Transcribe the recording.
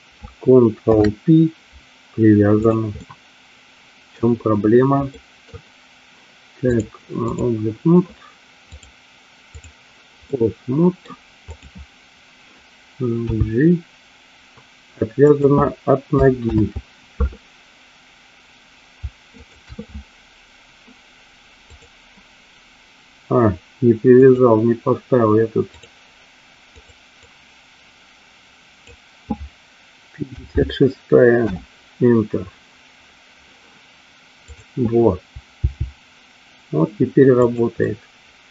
Ctrl-P, привязано. В чем проблема? Так, Object Mode, Post Mode, G, отвязано от ноги. Не привязал, не поставил этот 56-я Enter. Вот теперь работает.